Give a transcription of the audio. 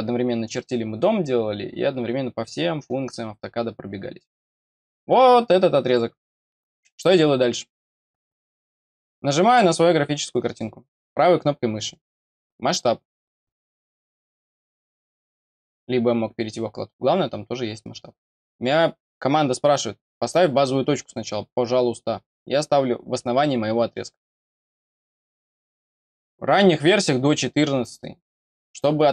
Одновременно чертили мы дом делали и одновременно по всем функциям автокада пробегались. Вот этот отрезок. Что я делаю дальше? Нажимаю на свою графическую картинку правой кнопкой мыши. Масштаб. Либо я мог перейти во вкладку. Главное, там тоже есть масштаб. Меня команда спрашивает, поставь базовую точку сначала, пожалуйста. Я ставлю в основании моего отрезка. В ранних версиях до 14. Чтобы